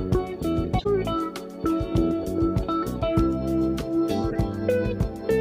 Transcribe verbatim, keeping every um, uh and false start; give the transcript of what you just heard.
(no speech)